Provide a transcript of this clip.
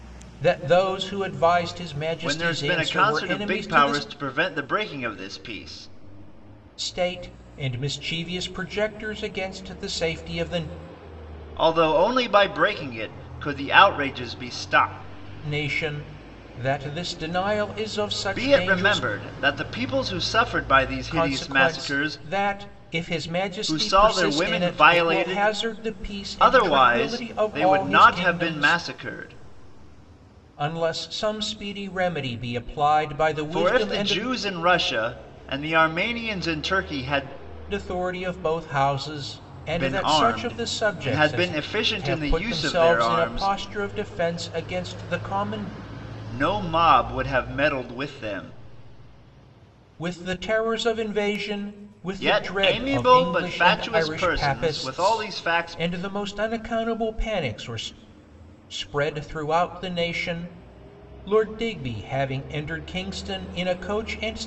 that those who advised His Majesty's when there's been a concert of big powers to prevent the breaking of this peace. State and mischievous projectors against the safety of the... Although only by breaking it could the outrages be stopped. Nation, that this denial is of such Be it remembered that the peoples who suffered by these hideous massacres, that if His Majesty who saw their women violated, hazard the peace otherwise they would not have been massacred. Unless some speedy remedy be applied by the wisdom and... For if the Jews in Russia and the Armenians in Turkey had authority of both houses, and that such of the subjects had been efficient in the use of their arms, in a posture of defense against the common, no mob would have meddled with them. With the terrors of invasion, with yet the dread amiable of English but fatuous and Irish persons, papists, with all these facts, and the most unaccountable panics were spread throughout the nation, Lord Digby having entered Kingston in a coach and